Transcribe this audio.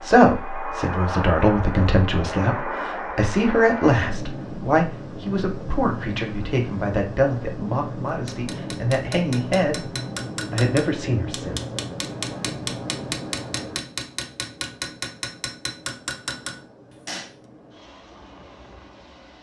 "So," said Rosa Dartle with a contemptuous laugh, "I see her at last. Why, he was a poor creature to be taken by that delicate mock modesty and that hanging head." I had never seen her since.